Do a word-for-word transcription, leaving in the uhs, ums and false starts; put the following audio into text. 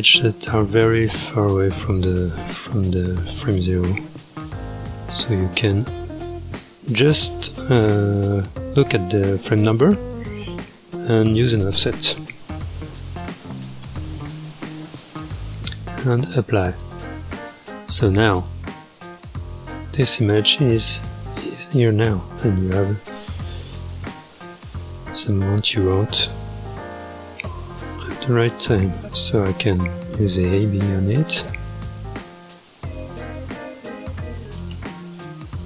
that are very far away from the from the frame zero, so you can just uh, look at the frame number and use an offset and apply. So now this image is, is here now, and you have some amount you want at the right time. So I can use a A B on it.